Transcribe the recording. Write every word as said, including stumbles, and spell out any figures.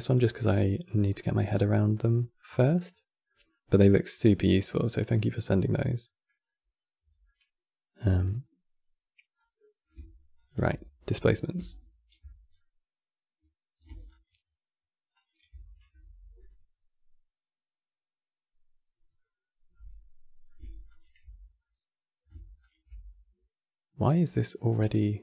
this one just because I need to get my head around them first, but they look super useful, so thank you for sending those. Um, right, displacements. Why is this already